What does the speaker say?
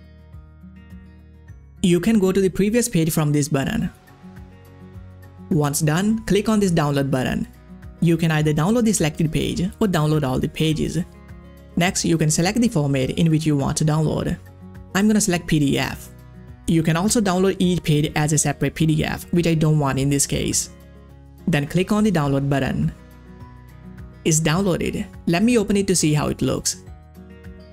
You can go to the previous page from this button. Once done, click on this download button. You can either download the selected page or download all the pages. Next, you can select the format in which you want to download. I'm gonna select PDF. You can also download each page as a separate PDF, which I don't want in this case. Then click on the download button. It's downloaded. Let me open it to see how it looks.